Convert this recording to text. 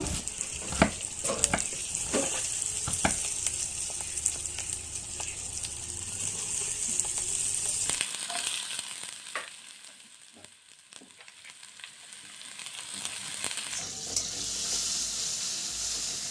(no speech)